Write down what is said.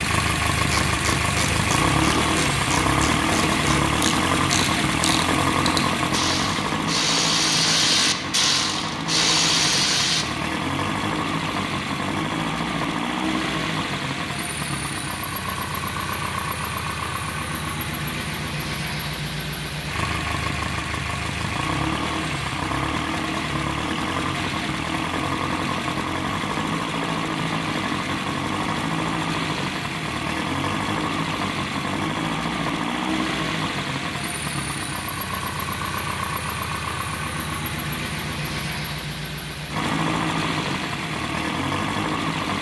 (no speech)